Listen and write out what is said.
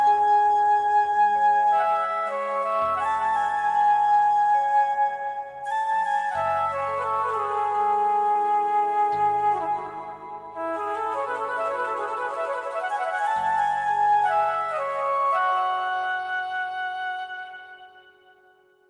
(no speech)